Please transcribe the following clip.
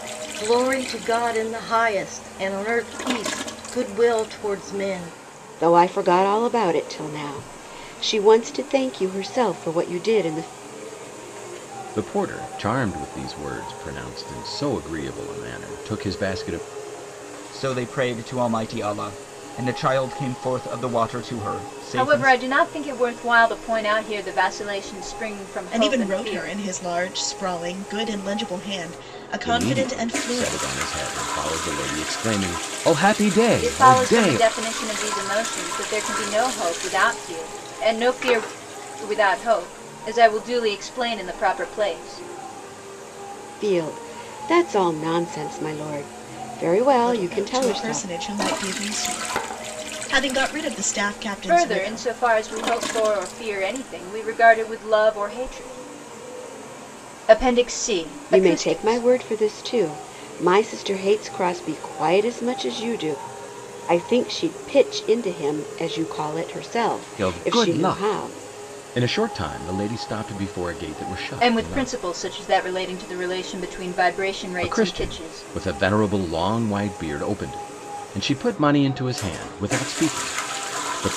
Glory to God in the highest, and on earth peace, goodwill towards men. Though I forgot all about it till now. She wants to thank you herself for what you did in the... The porter, charmed with these words pronounced in so agreeable a manner, took his basket of... So they prayed to Almighty Allah, and the child came forth of the water to her. However, I do not think it worthwhile to point out here the vacillations springing from hope and even wrote her in his large, sprawling, good and legible hand, a confident and fluent... set it on his head and followed the lady, exclaiming, "Oh, happy day! It follows from the definition of these emotions that there can be no hope without fear, and no fear without hope, as I will duly explain in the proper place." Field, that's all nonsense, my lord. Very well, you can tell yourself. Personage who might be of use to you. Having got rid of the staff captain's widow. Further, insofar as we hope for or fear anything, we regard it with love or hatred. Appendix C. You may take my word for this, too. My sister hates Crosby quite as much as you do. I think she'd pitch into him, as you call it, herself, if she knew how. In a short time, the lady stopped before a gate that was shut. And with principles such as that relating to the relation between vibration rates and pitches. With a venerable, long, white beard, opened it, and she put money into his hand without speaking.